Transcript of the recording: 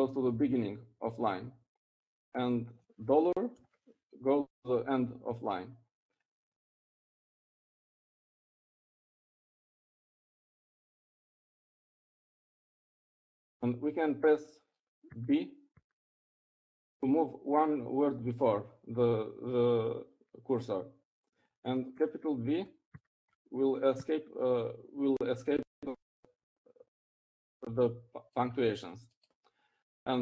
goes to the beginning of line, and dollar goes to the end of line. And we can press B to move one word before the cursor, and capital V will escape the punctuations. And